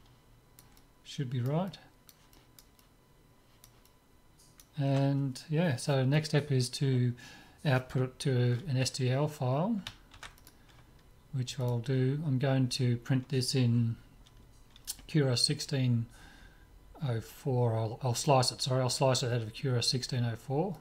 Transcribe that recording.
Should be right. And yeah, so next step is to output it to an STL file, which I'll do. I'm going to print this in Cura 1604. I'll slice it, sorry, I'll slice it out of Cura 1604.